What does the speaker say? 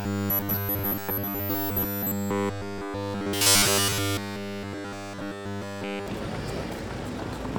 (no speech)